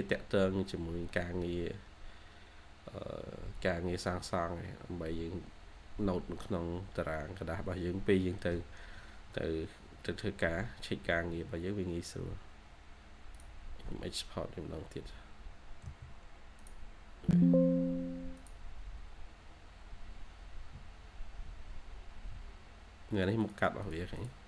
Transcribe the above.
tẹt tường chỉ muốn càng nghe sang sang này bởi những nốt nông tàng cái đã bởi những pi những từ thứ cả chỉ càng nghe bởi những vì nghĩ xưa export điểm đầu tiên người này một cặp ở việc ấy